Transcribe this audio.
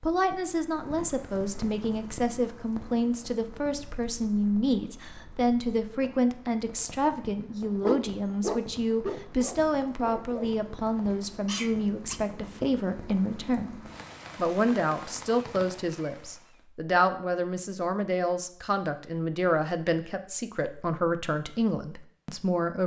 Politeness is not less opposed to making excessive complaints to the first person you meet than to the frequent and extravagant eulogiums which you bestow improperly upon those from whom you expect a favor in return. But one doubt still closed his lips, the doubt whether Mrs. Armadale's conduct in Madeira had been kept secret on her return to England. Once more